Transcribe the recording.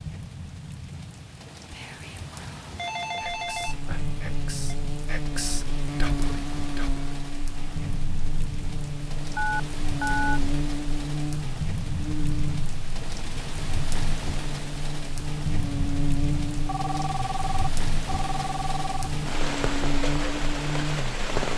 (no speech)